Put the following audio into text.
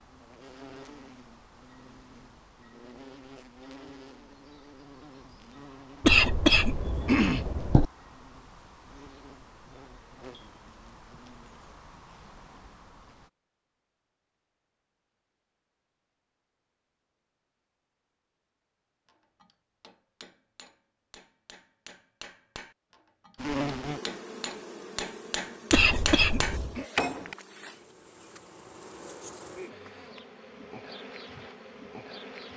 (no speech)